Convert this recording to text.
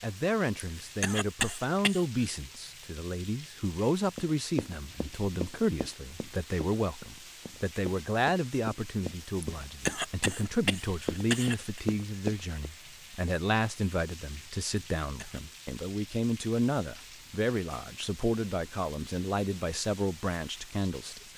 At their entrance, they made a profound obeisance to the ladies, who rose up to receive them and told them courteously that they were welcome, that they were glad of the opportunity to oblige them and to contribute towards relieving the fatigues of their journey, and at last invited them to sit down with them. But we came into another, very large, supported by columns and lighted by several branched candlesticks.